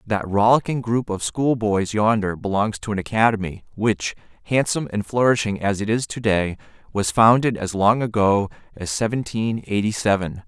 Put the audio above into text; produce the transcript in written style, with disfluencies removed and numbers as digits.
That rollicking group of schoolboys yonder belongs to an academy, which, handsome and flourishing as it is today, was founded as long ago as 1787.